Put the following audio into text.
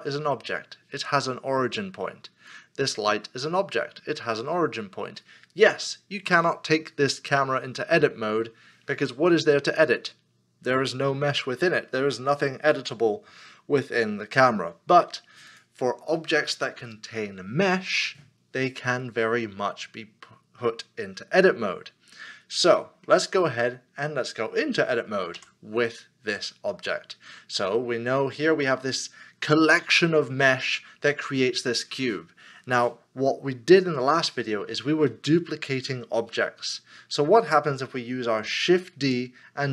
is an object. It has an origin point. This light is an object. It has an origin point. Yes, you cannot take this camera into edit mode because what is there to edit? There is no mesh within it. There is nothing editable within the camera. But for objects that contain mesh, they can very much be put into edit mode. So let's go ahead and let's go into edit mode with this object. So we know here we have this collection of mesh that creates this cube. Now what we did in the last video is we were duplicating objects. So what happens if we use our Shift D and